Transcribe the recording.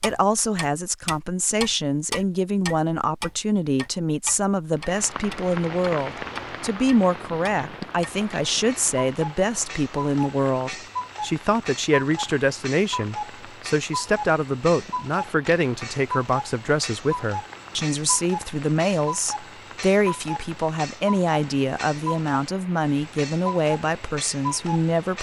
it also has its compensations in giving one an opportunity to meet some of the best people in the world. To be more correct, I think I should say the best people in the world. She thought that she had reached her destination, so she stepped out of the boat, not forgetting to take her box of dresses with her. Received through the mails. Very few people have any idea of the amount of money given away by persons who never